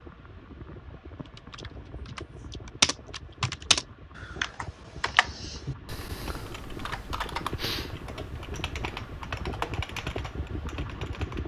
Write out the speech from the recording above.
(no speech)